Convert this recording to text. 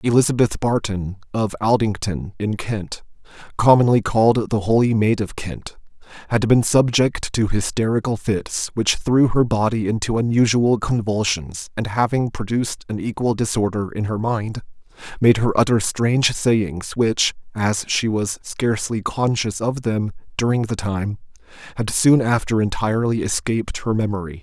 Elizabeth Barton of Aldington in Kent, commonly called the Holy Maid of Kent, had been subject to hysterical fits which threw her body into unusual convulsions, and having produced an equal disorder in her mind, made her utter strange sayings which, as she was scarcely conscious of them during the time, had soon after entirely escaped her memory.